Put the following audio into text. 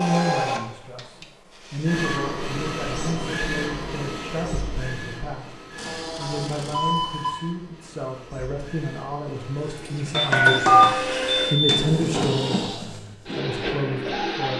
Itself by resting on all that was most innocent and in the tender soul that was closed.